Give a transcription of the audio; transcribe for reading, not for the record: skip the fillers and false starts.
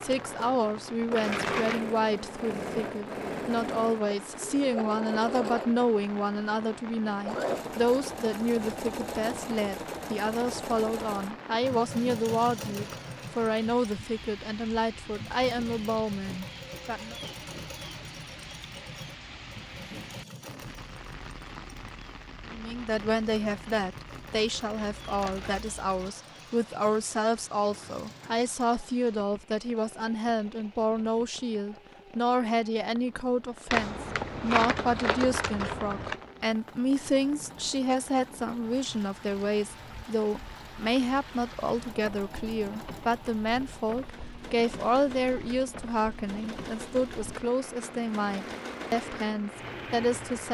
6 hours we went, spreading wide through the thicket. Not always seeing one another, but knowing one another to be nigh. Those that knew the thicket best led, the others followed on. I was near the war duke, for I know the thicket and am Lightfoot. I am a bowman. But meaning that when they have that, they shall have all that is ours, with ourselves also. I saw Theodulf that he was unhelmed and bore no shield, nor had he any coat of fence, naught but a deerskin frock. And methinks she has had some vision of their ways, though mayhap not altogether clear. But the menfolk gave all their ears to hearkening, and stood as close as they might, left hands, that is to say,